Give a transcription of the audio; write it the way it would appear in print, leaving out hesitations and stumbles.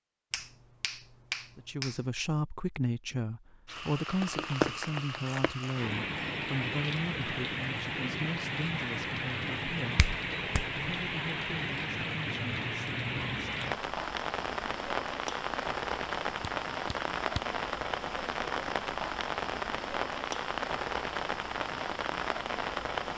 that she was of a sharp, quick nature, or the consequence of sending her out alone in the very neighbourhood in which it was most dangerous for her to appear, whoever may have been the instigation of this sudden arrest.